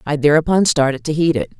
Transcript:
I thereupon started to heat it.